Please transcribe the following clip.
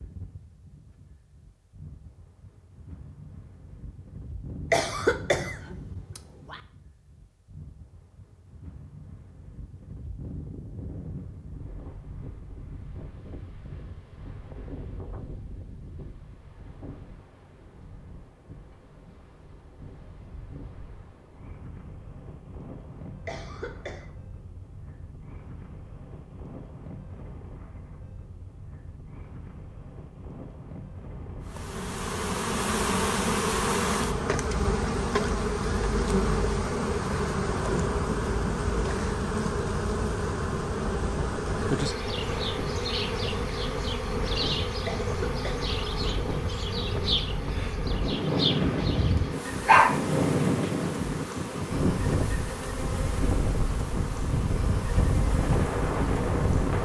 (no speech)